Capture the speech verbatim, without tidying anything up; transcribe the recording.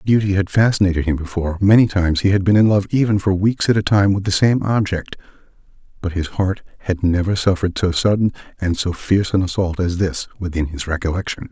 Beauty had fascinated him before. Many times he had been in love even for weeks at a time with the same object. But his heart had never suffered so sudden and so fierce an assault as this within his recollection.